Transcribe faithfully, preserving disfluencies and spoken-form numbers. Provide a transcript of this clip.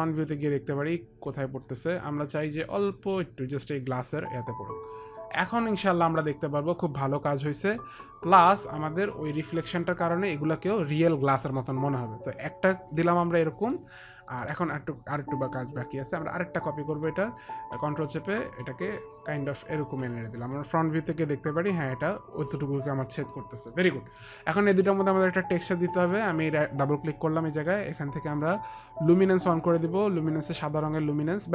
Front ভিউতে গিয়ে দেখতে পারি কোথায় পড়তেছে। আমরা চাই যে অল্প একটু জাস্ট এই গ্লাসের এতে পড়ুক। এখন ইনশাল্লাহ আমরা দেখতে পারবো খুব ভালো কাজ হয়েছে, প্লাস আমাদের ওই রিফ্লেকশনটার কারণে এগুলোকেও রিয়েল গ্লাসের মতন মনে হবে। তো একটা দিলাম আমরা এরকম, আর এখন একটু আরেকটু বা কাজ বাকি আছে। আমরা আরেকটা কপি করবো, এটা কন্ট্রোল চেপে এটাকে কাইন্ড অফ এরকম এনে দিলাম। আমরা ফ্রন্ট ভিউ থেকে দেখতে পারি হ্যাঁ এটা ওইটুকুকে আমার ছেদ করতেছে। Very good. এখন এই দুটার মধ্যে আমাদের একটা টেক্সচার দিতে হবে। আমি ডাবল ক্লিক করলাম এই জায়গায়, এখান থেকে আমরা লুমিনেন্স অন করে দিব। লুমিনেন্সে সাদা রঙের লুমিনেন্স